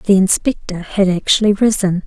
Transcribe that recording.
The inspector had actually risen.